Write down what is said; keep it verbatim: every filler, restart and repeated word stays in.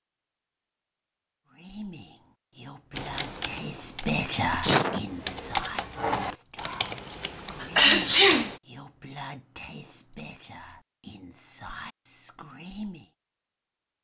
Dreaming your blood tastes better inside the stars. Your blood tastes better inside screaming.